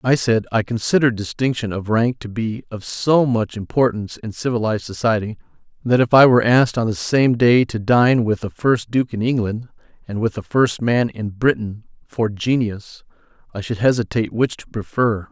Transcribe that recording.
I said, I consider distinction of rank to be of so much importance in civilized society that if I were asked on the same day to dine with the first Duke in England and with the first man in Britain for genius, I should hesitate which to prefer.